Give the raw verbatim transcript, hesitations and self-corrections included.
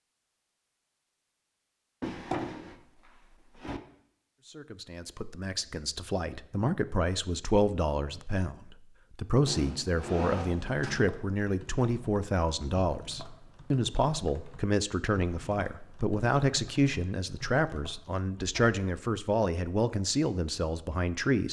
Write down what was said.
Circumstance put the Mexicans to flight. The market price was twelve dollars the pound. The proceeds, therefore, of the entire trip were nearly twenty-four thousand dollars. As soon as possible, commenced returning the fire, but without execution, as the trappers, on discharging their first volley, had well concealed themselves behind trees.